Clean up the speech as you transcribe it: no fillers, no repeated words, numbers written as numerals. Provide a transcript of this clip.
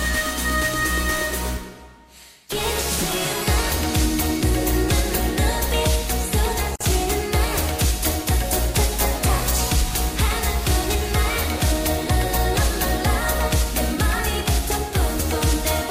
(no speech)